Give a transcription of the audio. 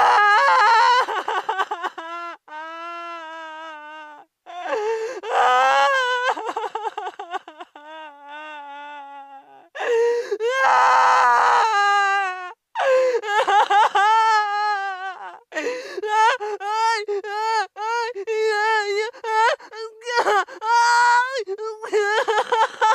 (no speech)